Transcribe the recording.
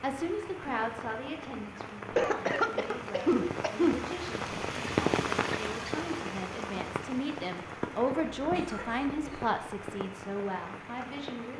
As soon as the crowd saw the attendants from the advanced to meet them, overjoyed to find his plot succeed so well. My vision really